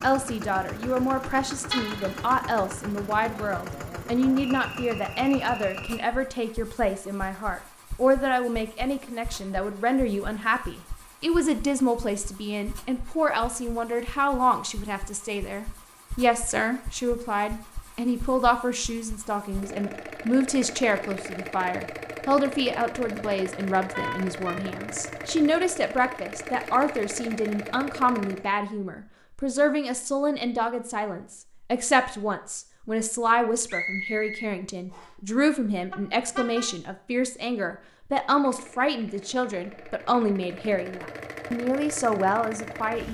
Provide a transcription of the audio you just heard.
Elsie, daughter, you are more precious to me than aught else in the wide world, and you need not fear that any other can ever take your place in my heart, or that I will make any connection that would render you unhappy." It was a dismal place to be in, and poor Elsie wondered how long she would have to stay there. "Yes, sir," she replied, and he pulled off her shoes and stockings and moved his chair close to the fire, held her feet out toward the blaze, and rubbed them in his warm hands. She noticed at breakfast that Arthur seemed in an uncommonly bad humor, preserving a sullen and dogged silence, except once, when a sly whisper from Harry Carrington drew from him an exclamation of fierce anger that almost frightened the children, but only made Harry laugh. "Nearly so well as a quiet